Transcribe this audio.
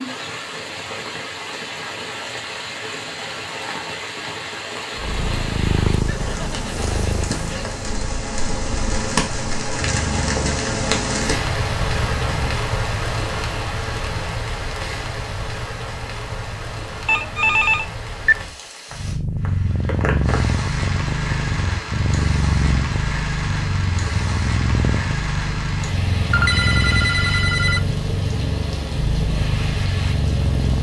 (no speech)